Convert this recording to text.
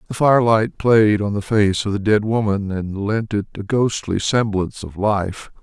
The firelight played on the face of the dead woman and lent it a ghostly semblance of life.